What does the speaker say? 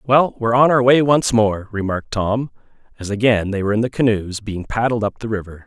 "Well, we're on our way once more," remarked Tom, as again they were in the canoes being paddled up the river.